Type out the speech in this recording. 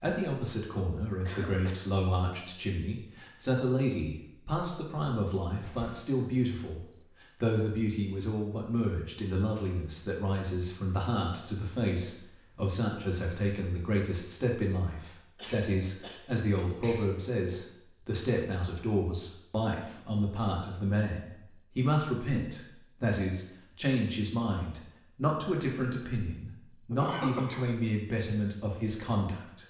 At the opposite corner of the great low-arched chimney sat a lady, past the prime of life but still beautiful, though the beauty was all but merged in the loveliness that rises from the heart to the face of such as have taken the greatest step in life, that is, as the old proverb says, the step out of doors, life on the part of the man. He must repent, that is, change his mind, not to a different opinion, not even to a mere betterment of his conduct,